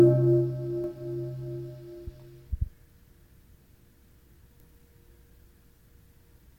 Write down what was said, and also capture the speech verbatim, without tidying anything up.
(no speech)